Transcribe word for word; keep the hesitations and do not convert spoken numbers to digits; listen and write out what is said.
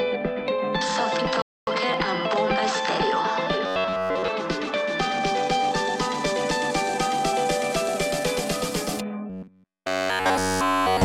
(no speech)